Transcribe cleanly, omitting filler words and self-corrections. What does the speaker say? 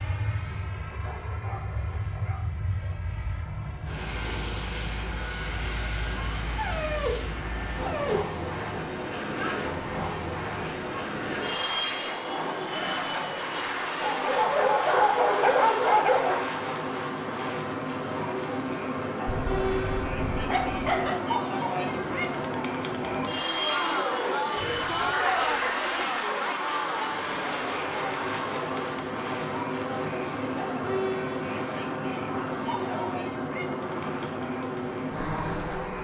(no speech)